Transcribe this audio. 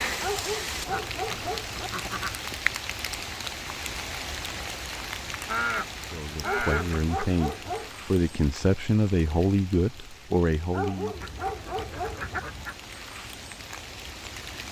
Pleasure and pain for the conception of a holy good or a holy